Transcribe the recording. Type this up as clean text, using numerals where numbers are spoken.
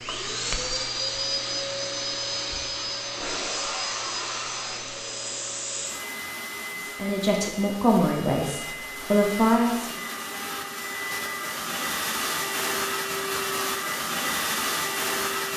Energetic Montgomery race, full of fire.